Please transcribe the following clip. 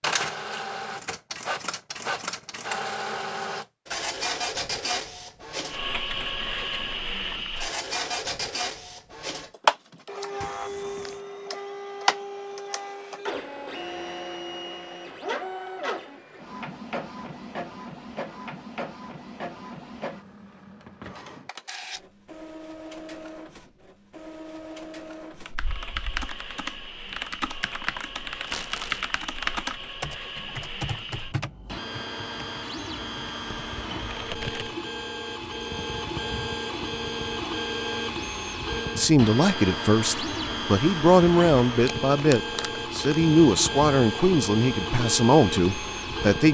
Seemed to like it at first, but he brought him round bit by bit. Said he knew a squatter in Queensland he could pass him on to, that they'd